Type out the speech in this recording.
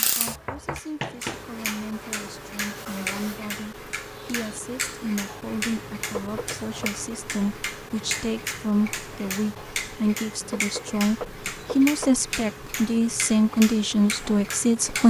While processing physical and mental restraint in one body, he assists in upholding a corrupt social system which takes from the weak and gives to the strong. He must expect these same conditions to exist